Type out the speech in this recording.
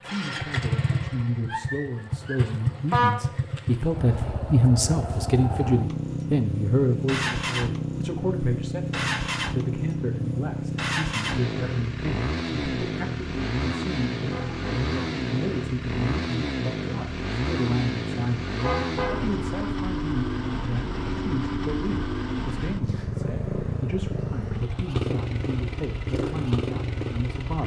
Moved slower and slower in movements. He felt that he himself was getting fidgety. Then he heard a voice say, "It's recorded by Giuseppe." The decanter and the glass ceased to be in the paper. Practically consumed the rock. He noticed he could not eat but God. He stood around inside. What he would satisfy him that he was to leave. His family had said, he just retired, but he was not to be replaced by a finding job in the bar.